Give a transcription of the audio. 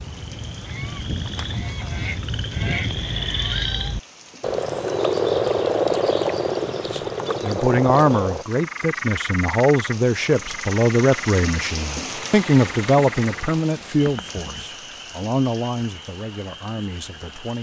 They're putting armor of great thickness in the hulls of their ships below the rep-ray machines, thinking of developing a permanent field force along the lines of the regular armies of the 20th